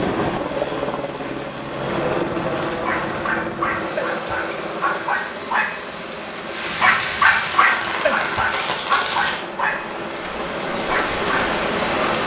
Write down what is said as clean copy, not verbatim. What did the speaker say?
(no speech)